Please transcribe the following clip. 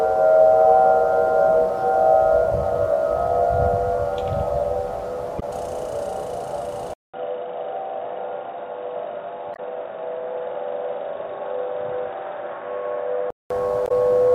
(no speech)